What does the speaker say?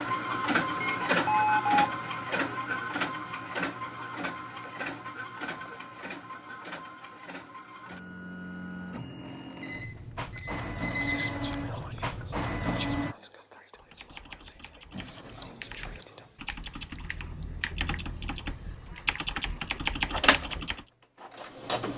(no speech)